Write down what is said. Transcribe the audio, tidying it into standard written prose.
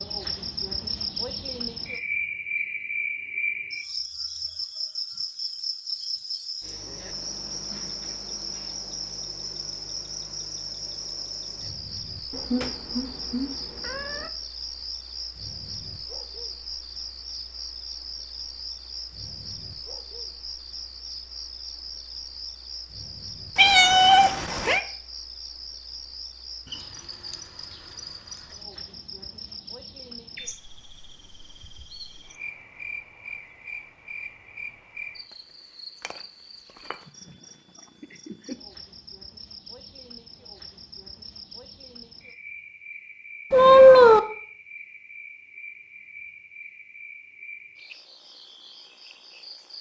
(no speech)